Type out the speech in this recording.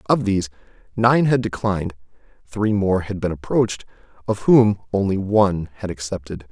Of these, 9 had declined, 3 more had been approached, of whom only 1 had accepted.